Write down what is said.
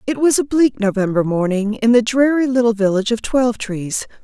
It was a bleak November morning in the dreary little village of 12 Trees,